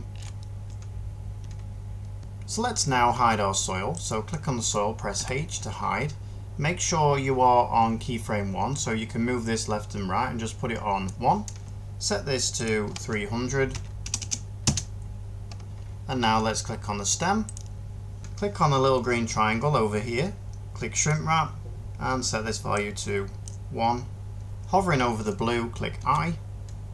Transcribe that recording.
So let's now hide our soil. So click on the soil, press H to hide. Make sure you are on keyframe 1, so you can move this left and right and just put it on 1. Set this to 300. And now let's click on the stem. Click on the little green triangle over here. Click shrink wrap and set this value to 1. Hovering over the blue, click I.